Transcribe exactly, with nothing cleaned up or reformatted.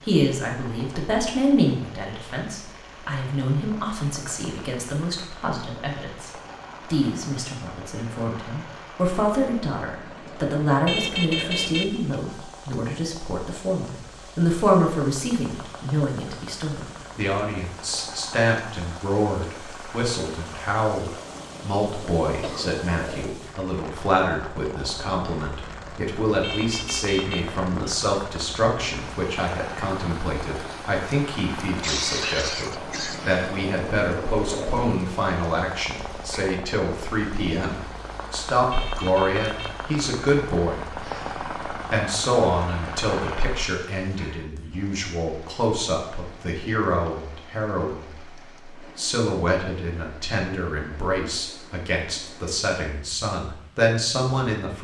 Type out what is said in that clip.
He is, I believe, the best man meanwhile at a defense. I have known him often succeed against the most positive evidence. These, Mister Robinson informed him, were father and daughter, that the latter was committed for stealing the note in order to support the former, and the former for receiving it, knowing it to be stolen. The audience stamped and roared, whistled and howled. Maltboy, said Matthew, a little flattered with this compliment. It will at least save me from the self-destruction which I had contemplated. I think he feebly suggested that we had better postpone final action, say till three p m Stop, Gloria, he's a good boy. And so on until the picture ended in the usual close-up of the hero and heroine, silhouetted in a tender embrace against the setting sun. Then someone in the front